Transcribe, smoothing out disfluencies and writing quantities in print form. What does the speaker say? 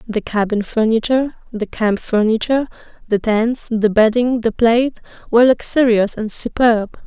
the cabin furniture, the camp furniture, the tents, the bedding, the plate were luxurious and superb.